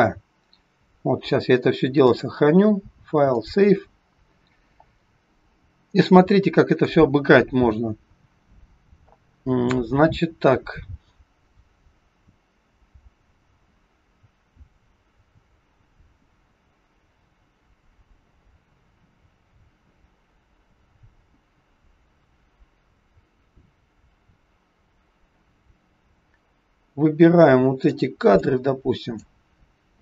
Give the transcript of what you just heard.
Вот сейчас я это все дело сохраню. Файл, сейв. И смотрите, как это все обыграть можно. Значит так. Выбираем вот эти кадры, допустим.